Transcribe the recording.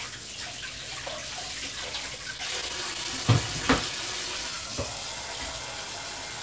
(no speech)